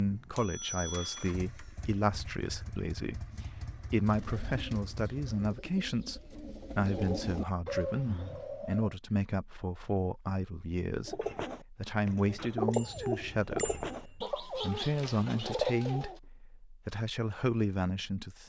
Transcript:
In college, I was the illustrious Blazy. In my professional studies and avocations, I have been so hard-driven, in order to make up for 4 idle years, that time wasted almost to a shadow, and fears on entertained that I shall wholly vanish into